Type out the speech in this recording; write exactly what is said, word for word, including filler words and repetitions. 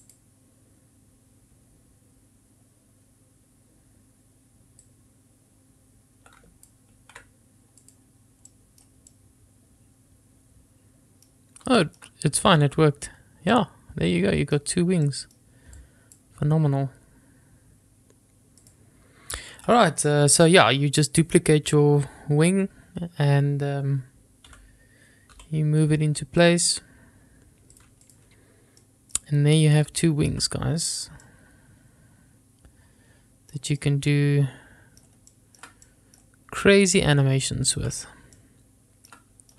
Oh, it's fine, it worked. Yeah, there you go, you got two wings. Phenomenal. Alright, uh, so yeah, you just duplicate your wing and um, you move it into place. And there you have two wings, guys, that you can do crazy animations with.